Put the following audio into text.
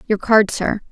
Your card, sir.